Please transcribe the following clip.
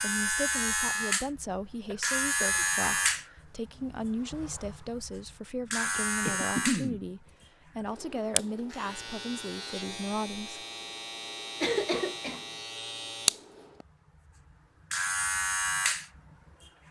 When he mistakenly thought he had done so, he hastily broke the glass, taking unusually stiff doses for fear of not giving another opportunity, and altogether omitting to ask Puffins' leave for these maraudings.